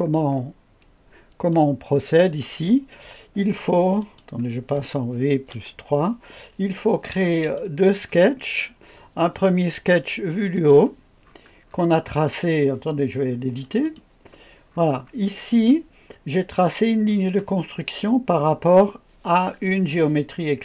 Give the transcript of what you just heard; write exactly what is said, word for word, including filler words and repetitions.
comment, comment on procède ici. Il faut, attendez, je passe en V plus trois, il faut créer deux sketchs. Un premier sketch vu du haut, qu'on a tracé, attendez, je vais l'éditer. Voilà, ici, j'ai tracé une ligne de construction par rapport à une géométrie